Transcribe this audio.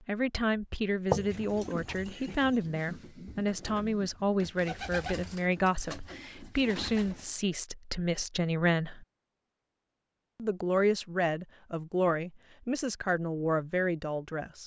Every time Peter visited the Old Orchard he found him there, and as Tommy was always ready for a bit of merry gossip, Peter soon ceased to miss Jenny Wren. The glorious red of glory, Mrs. Cardinal wore a very dull dress.